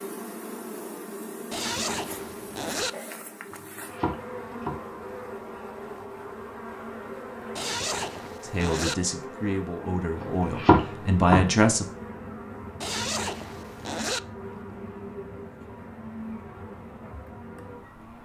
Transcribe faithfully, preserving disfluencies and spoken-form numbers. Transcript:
Exhale the disagreeable odor of oil and buy a dressable.